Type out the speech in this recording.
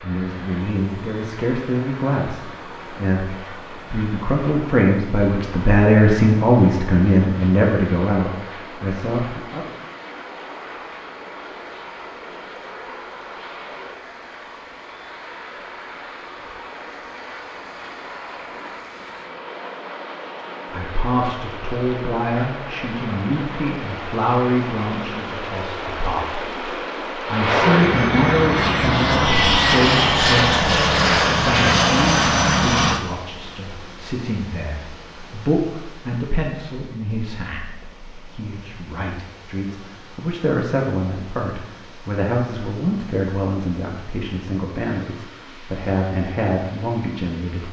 and there is scarcely any glass, and through the crumpled frames by which the bad air seemed always to come in and never to go out, I saw past a tall briar shooting leafy and flowery branches across the path. I see a narrow spire of a strange church, but I see the Duke of Rochester sitting there, a book and a pencil in his hand. He is writing. Streets, of which there are several in that part, where the houses were once fair dwellings in the occupation of single families, but had long degenerated